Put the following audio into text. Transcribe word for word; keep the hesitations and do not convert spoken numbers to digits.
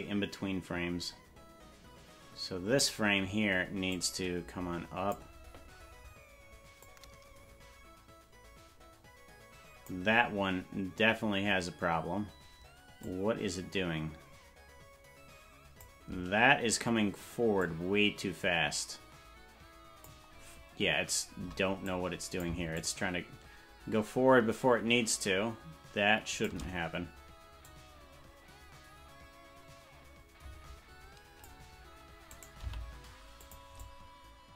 in between frames. So this frame here needs to come on up. That one definitely has a problem. What is it doing? That is coming forward way too fast. Yeah, it's don't know what it's doing here. It's trying to go forward before it needs to. That shouldn't happen.